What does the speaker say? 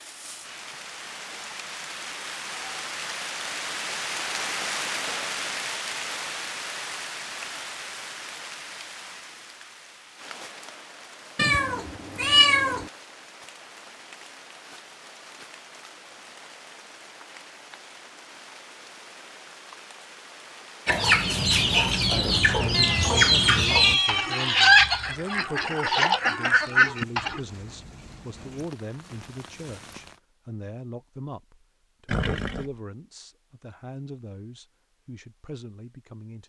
His only precaution against those released prisoners was to order them into the church, and there lock them up, to await deliverance at the hands of those who should presently be coming into